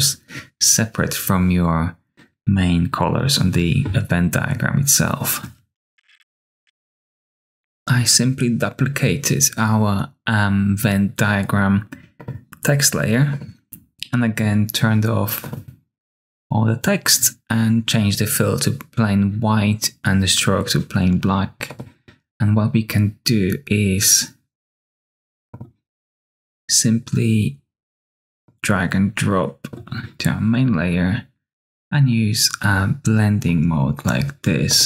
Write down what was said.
separate from your main colors on the event diagram itself. I simply duplicated our event diagram text layer and again turned off all the text and changed the fill to plain white and the stroke to plain black. And what we can do is simply drag and drop to our main layer and use a blending mode like this.